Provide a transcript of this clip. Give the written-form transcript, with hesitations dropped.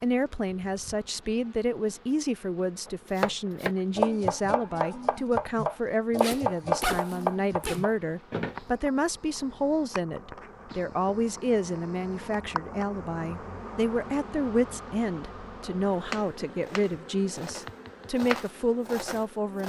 An airplane has such speed that it was easy for Woods to fashion an ingenious alibi to account for every minute of his time on the night of the murder, but there must be some holes in it. There always is in a manufactured alibi. They were at their wits' end to know how to get rid of Jesus. To make a fool of herself over an